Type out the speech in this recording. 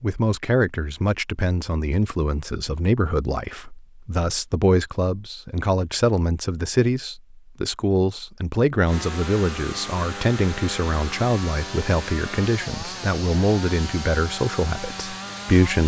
With most characters, much depends on the influences of neighborhood life. Thus, the boys' clubs and college settlements of the cities, the schools, and playgrounds of the villages are tending to surround child life with healthier conditions that will mold it into better social habits. Contributions